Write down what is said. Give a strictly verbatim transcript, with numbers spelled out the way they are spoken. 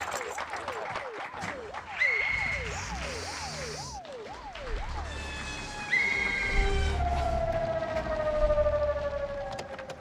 (no speech)